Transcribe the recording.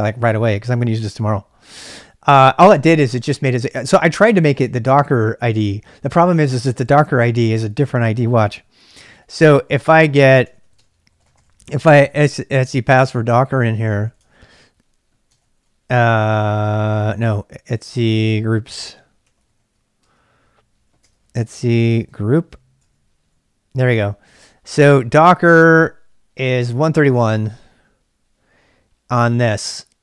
like right away because I'm going to use this tomorrow. All it did is it just made it. So I tried to make it the Docker ID. The problem is that the Docker ID is a different ID. Watch. So if I etsy password Docker in here, no, etsy groups, etsy group. There we go. So Docker is 131 on this.